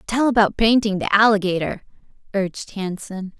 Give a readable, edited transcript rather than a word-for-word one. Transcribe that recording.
Tell about painting the alligator, urged Hansen.